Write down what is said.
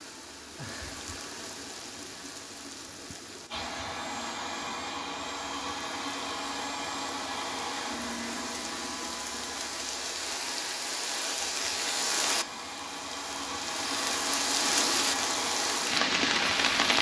(no speech)